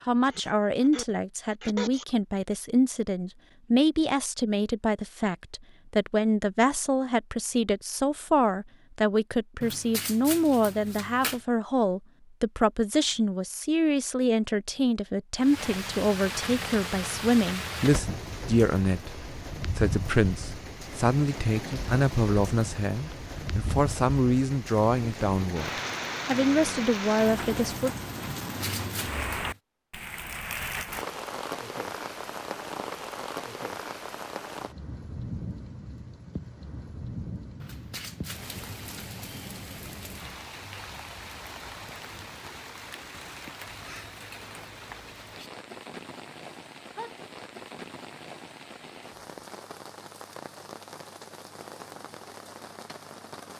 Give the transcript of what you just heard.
How much our intellects had been weakened by this incident may be estimated by the fact that when the vessel had proceeded so far that we could perceive no more than the half of her hull, the proposition was seriously entertained of attempting to overtake her by swimming. "Listen, dear Annette," said the prince, suddenly taking Anna Pavlovna's hand and for some reason drawing it downward. Having rested a while after this foot,